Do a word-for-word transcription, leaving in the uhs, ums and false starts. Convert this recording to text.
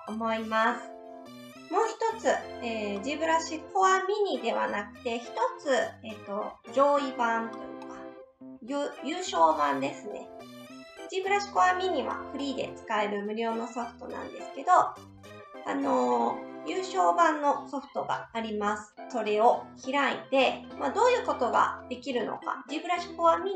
思います。もう一つ、えー、G ブラシコアミニではなくて、一つ、えっと、上位版というか、優勝版ですね。G ブラシコアミニはフリーで使える無料のソフトなんですけど、あのー、優勝版のソフトがあります。それを開いて、まあ、どういうことができるのか、G ブラシコアミ